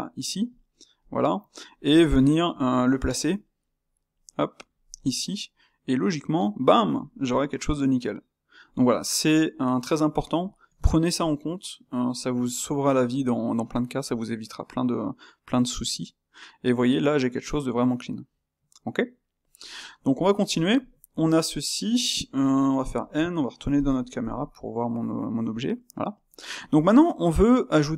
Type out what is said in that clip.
ici, voilà, et venir le placer, hop, ici, et logiquement, bam, j'aurai quelque chose de nickel. Donc voilà, c'est très important, prenez ça en compte, ça vous sauvera la vie dans plein de cas, ça vous évitera plein de soucis, et vous voyez, là j'ai quelque chose de vraiment clean. Ok? Donc on va continuer, on a ceci, on va faire N, on va retourner dans notre caméra pour voir mon objet, voilà. Donc maintenant on veut ajouter